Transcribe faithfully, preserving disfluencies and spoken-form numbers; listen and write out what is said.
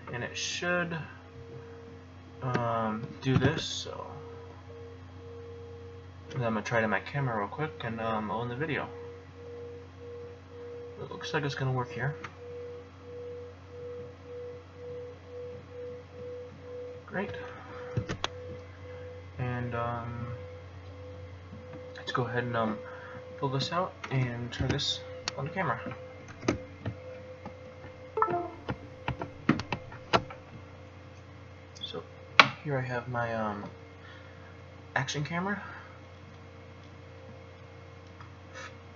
and it should um, do this. So and I'm gonna try it on my camera real quick and um, I'll end the video. It looks like it's gonna work here. Great. And um, let's go ahead and um, pull this out and try this on the camera. So here I have my um, action camera.